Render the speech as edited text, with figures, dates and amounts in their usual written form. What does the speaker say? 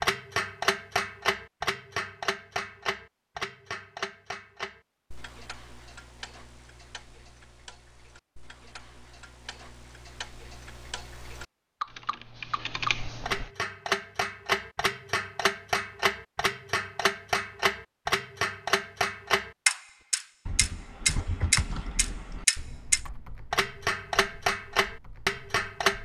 (no speech)